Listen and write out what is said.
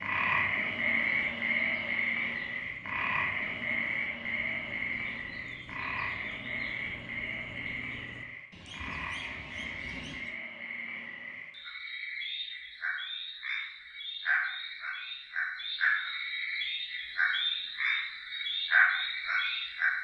(no speech)